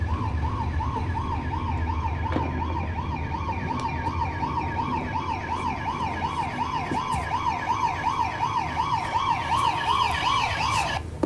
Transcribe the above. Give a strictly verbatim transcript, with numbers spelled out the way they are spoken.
(no speech)